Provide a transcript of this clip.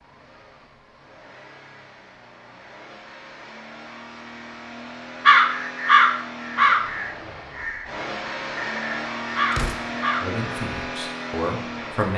Living Phoenix, or from